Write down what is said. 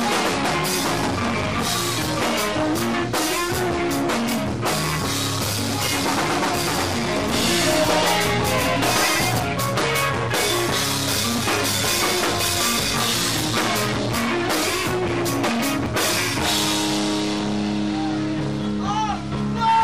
(no speech)